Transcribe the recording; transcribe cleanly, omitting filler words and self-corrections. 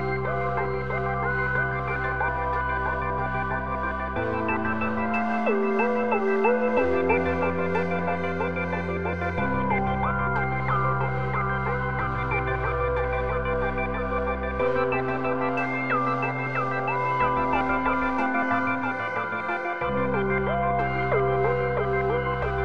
(no speech)